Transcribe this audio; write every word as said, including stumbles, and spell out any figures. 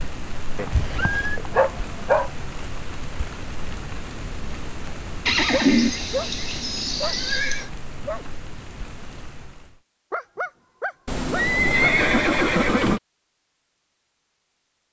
(no speech)